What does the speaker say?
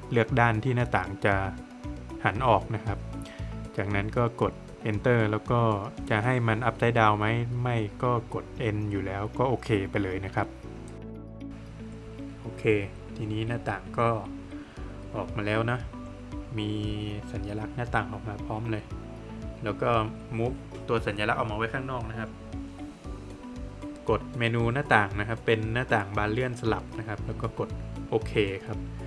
เลือกด้านที่หน้าต่างจะหันออกนะครับจากนั้นก็กด Enter แล้วก็จะให้มัน Upside Down ไหมไม่ก็กด N อยู่แล้วก็โอเคไปเลยนะครับโอเคทีนี้หน้าต่างก็ออกมาแล้วนะมีสัญลักษณ์หน้าต่างออกมาพร้อมเลยแล้วก็ Move ตัวสัญลักษณ์ออกมาไว้ข้างนอกนะครับกดเมนูหน้าต่างนะครับเป็นหน้าต่างบานเลื่อนสลับนะครับแล้วก็กดโอเคครับ